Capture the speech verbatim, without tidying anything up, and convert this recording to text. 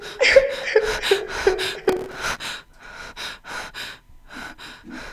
(no speech)